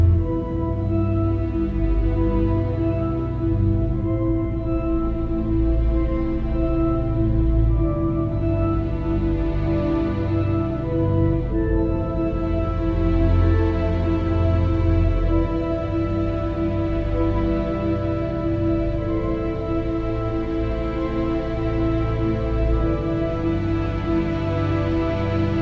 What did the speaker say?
(no speech)